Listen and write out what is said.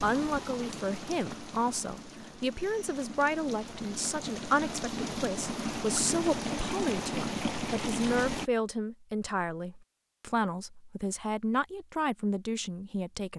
Unluckily for him, also, the appearance of his bride-elect in such an unexpected place was so appalling to him that his nerve failed him entirely. Flannels, with his head not yet dried from the douching he had taken,